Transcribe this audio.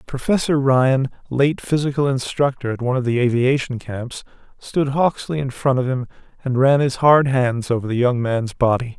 Professor Ryan, late physical instructor at one of the aviation camps, stood Hawksley in front of him and ran his hard hands over the young man's body.